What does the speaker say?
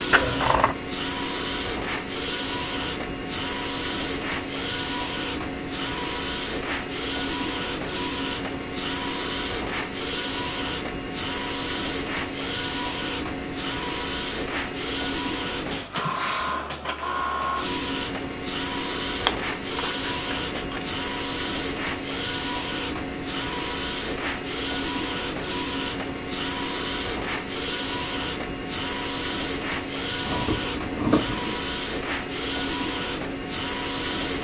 (no speech)